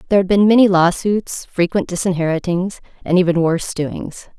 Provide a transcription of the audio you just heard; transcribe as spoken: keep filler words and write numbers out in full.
There had been many lawsuits, frequent disinheritings, and even worse doings.